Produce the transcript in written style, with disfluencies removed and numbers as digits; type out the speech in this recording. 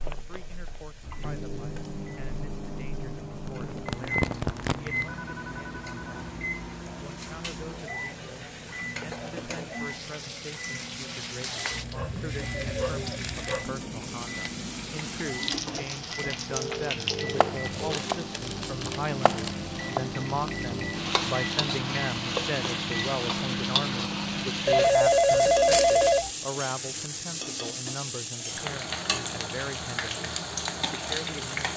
The free intercourse of private life, and amidst the dangers of sport and hilarity, he had only to depend upon caution. To encounter those of his equals, and to defend for his present safety and future greatness prudence and firmness of his personal conduct. In truth, James would have done better to withhold all assistance from the Highlanders than to mock them by sending them instead of the well-appointed army which he had asked and expected, a rabble contemptible in numbers and appearance, and very tender-hearted, to share the administration